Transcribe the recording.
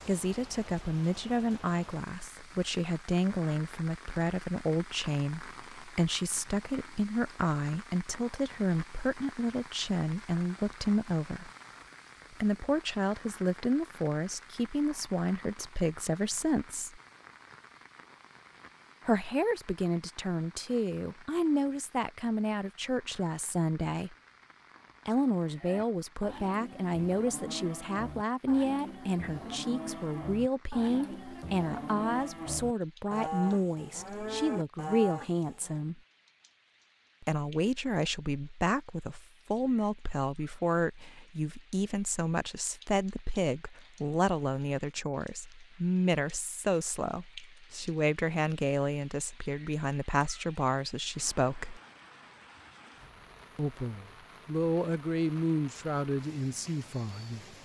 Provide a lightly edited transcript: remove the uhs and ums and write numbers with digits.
Gazeta took up a midget of an eyeglass, which she had dangling from a thread of an old chain, and she stuck it in her eye and tilted her impertinent little chin and looked him over. And the poor child has lived in the forest, keeping the swineherd's pigs ever since. Her hair's beginning to turn, too. I noticed that coming out of church last Sunday. Eleanor's veil was put back, and I noticed that she was half laughing yet, and her cheeks were real pink, and her eyes were sort of bright and moist. She looked real handsome. And I'll wager I shall be back with a full milk pail before you've even so much as fed the pig, let alone the other chores. Men are so slow. She waved her hand gaily and disappeared behind the pasture bars as she spoke. Opal, lo, a gray moon shrouded in sea fog,